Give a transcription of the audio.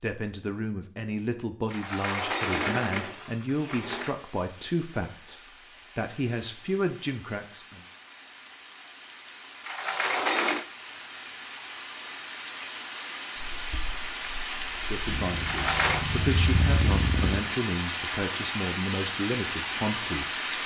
Step into the room of any little-bodied, large-headed man and you'll be struck by two facts: that he has fewer gimcracks disadvantages, because you have not the financial means to purchase more than the most limited quantity.